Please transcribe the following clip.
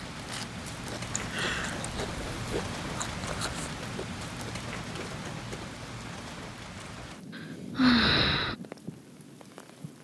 (no speech)